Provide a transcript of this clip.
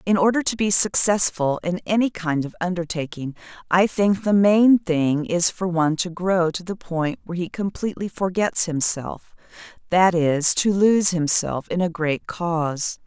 In order to be successful in any kind of undertaking, I think the main thing is for one to grow to the point where he completely forgets himself, that is, to lose himself in a great cause.